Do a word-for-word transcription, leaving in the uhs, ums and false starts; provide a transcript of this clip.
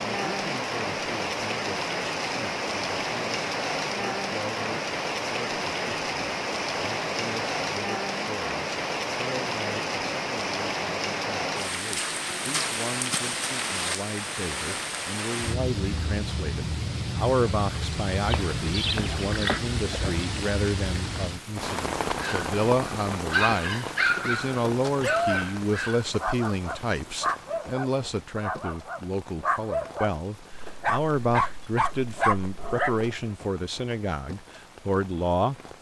And were widely translated. Auerbach's biography is one of industry rather than of incident. Sevilla on the Rhine is in a lower key with less appealing types and less attractive local color. Well, Auerbach drifted from preparation for the synagogue toward law,